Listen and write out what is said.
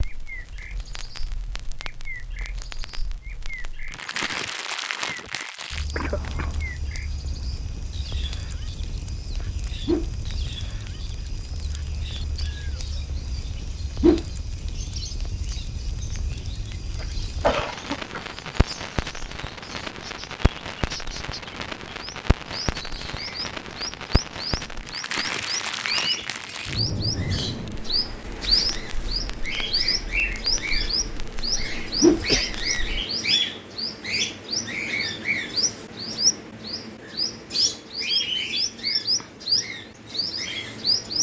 (no speech)